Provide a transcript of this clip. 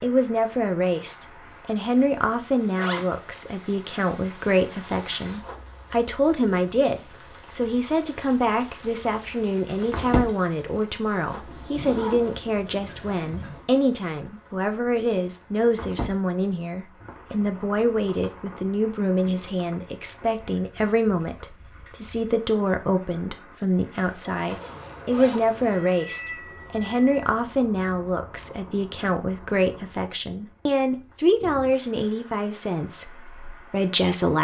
It was never erased, and Henry often now looks at the account with great affection. I told him I did, so he said to come back this afternoon any time I wanted, or tomorrow. He said he didn't care just when. Any time. Whoever it is knows there's someone in here." And the boy waited with the new broom in his hand, expecting every moment to see the door opened from the outside. It was never erased, and Henry often now looks at the account with great affection. "And $3.85, read Jess aloud.